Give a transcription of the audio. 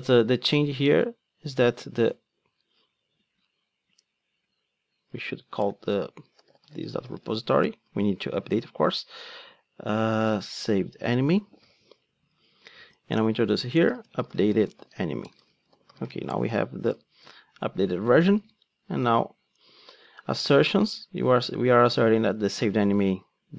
the change here is that we should call this repository. We need to update, of course. Saved enemy, and I'm introduce here updated enemy. Okay, now we have the updated version, and now assertions. We are asserting that the saved enemy